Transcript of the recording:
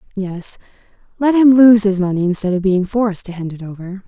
Yes, let him lose his money instead of being forced to hand it over.